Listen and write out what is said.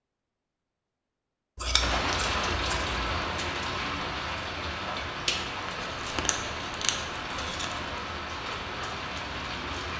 (no speech)